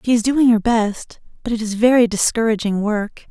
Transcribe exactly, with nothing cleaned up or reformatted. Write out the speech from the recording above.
He is doing her best, but it is very discouraging work.